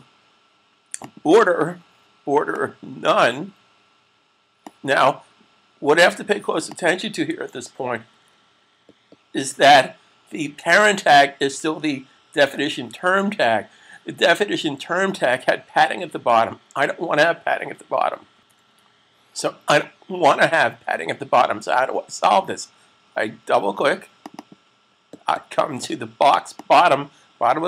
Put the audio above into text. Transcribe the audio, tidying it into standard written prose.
border none. Now, what I have to pay close attention to here at this point is that the parent tag is still the definition term tag. The definition term tag had padding at the bottom. I don't want to have padding at the bottom. So I don't want to have padding at the bottom. So how do I solve this? I double click. I come to the box bottom of